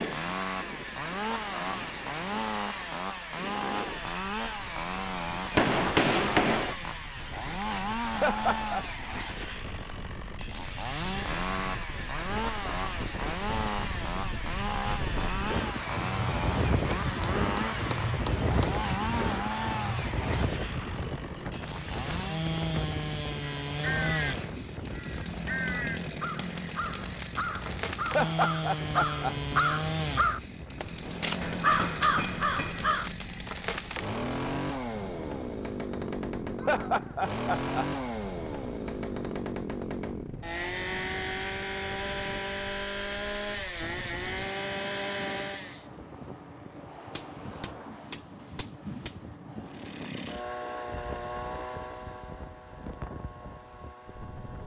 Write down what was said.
(no speech)